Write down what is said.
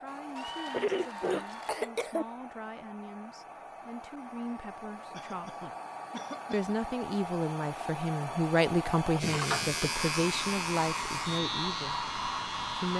Fry in 2 ounces of butter, 2 small dry onions, and 2 green peppers chopped. There's nothing evil in life for him who rightly comprehends that the privation of life is no evil.